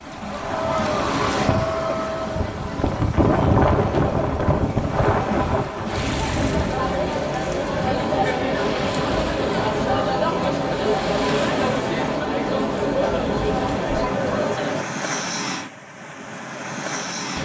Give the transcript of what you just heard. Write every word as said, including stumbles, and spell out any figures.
(no speech)